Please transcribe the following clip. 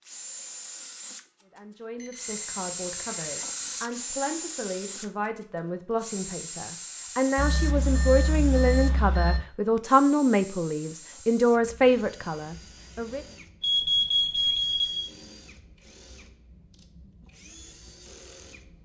And joined the Smith cardboard cupboard, and plentifully provided them with blotting paper. And now she was embroidering the linen cover with autumnal maple leaves, in Dora's favourite colour, a rich...